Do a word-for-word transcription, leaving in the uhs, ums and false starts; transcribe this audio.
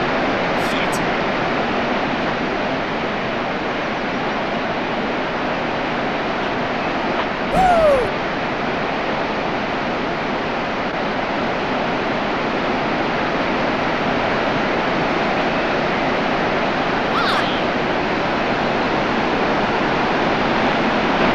(no speech)